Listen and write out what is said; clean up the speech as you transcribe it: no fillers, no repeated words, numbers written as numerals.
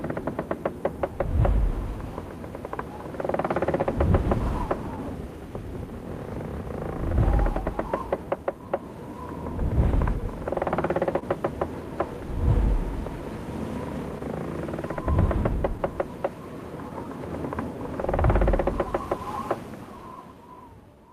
(no speech)